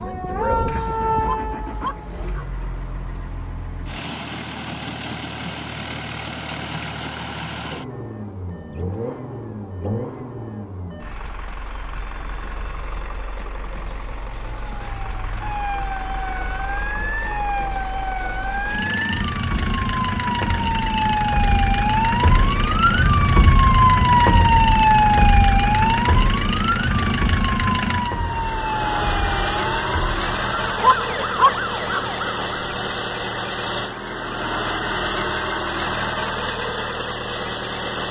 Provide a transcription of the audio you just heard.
You're thrilled.